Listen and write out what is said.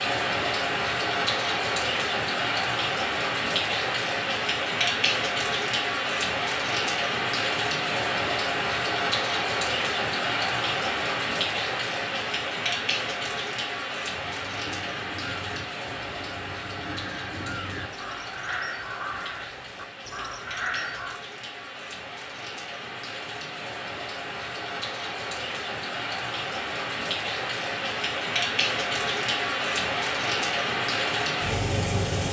(no speech)